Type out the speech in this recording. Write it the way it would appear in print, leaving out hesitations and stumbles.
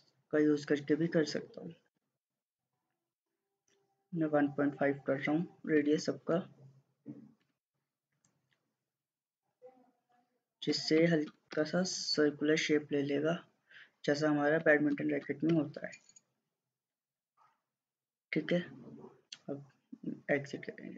का यूज करके भी कर सकता हूँ। मैं 1.5 कर रहा हूँ रेडियस सबका, जिससे हल्का सा सर्कुलर शेप ले लेगा जैसा हमारा बैडमिंटन रैकेट में होता है। ठीक है, अब एग्जिट करेंगे।